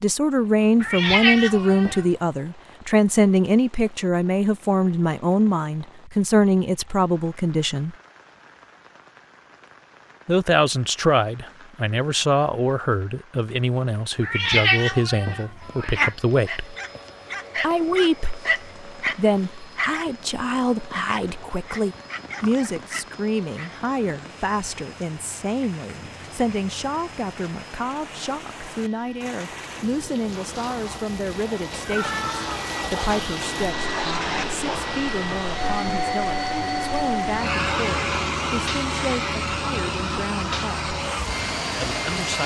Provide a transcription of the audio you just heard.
Disorder reigned from one end of the room to the other, transcending any picture I may have formed in my own mind concerning its probable condition. Though thousands tried, I never saw or heard of anyone else who could juggle his anvil or pick up the weight. I weep. Then, hide, child, hide quickly. Music screaming, higher, faster, insanely, sending shock after macabre shock through night air, loosening the stars from their riveted stations. The piper stretched high, 6 feet or more upon his hillock, swaying back and forth, his thin shape a tired and brown cup.